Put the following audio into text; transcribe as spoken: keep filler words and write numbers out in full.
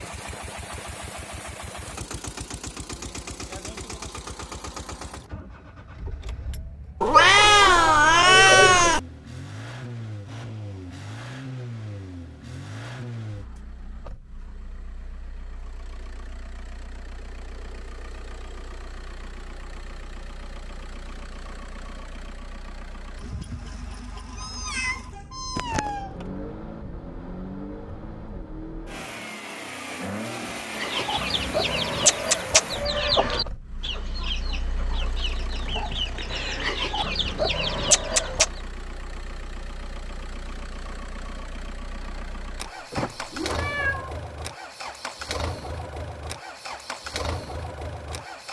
(no speech)